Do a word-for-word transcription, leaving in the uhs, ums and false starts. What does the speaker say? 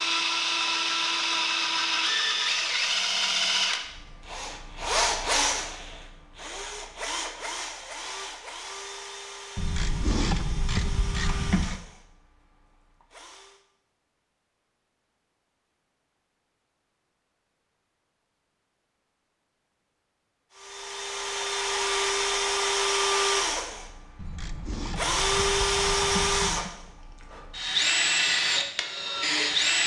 (no speech)